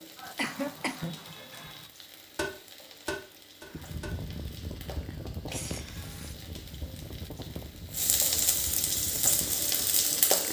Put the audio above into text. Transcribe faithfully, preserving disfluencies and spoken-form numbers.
(no speech)